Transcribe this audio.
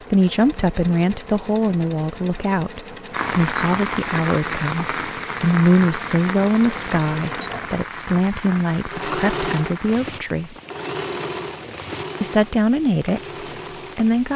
Then he jumped up and ran to the hole in the wall to look out, and he saw that the hour had come, and the moon was so low in the sky that its slanting light had crept under the oak tree. He sat down and ate it, and then got